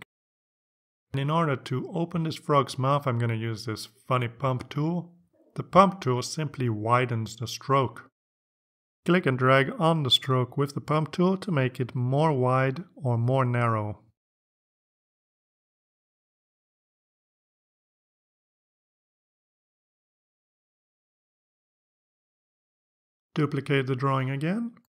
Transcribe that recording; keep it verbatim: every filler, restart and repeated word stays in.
In order to open this frog's mouth, I'm going to use this funny pump tool. The pump tool simply widens the stroke. Click and drag on the stroke with the pump tool to make it more wide or more narrow. Duplicate the drawing again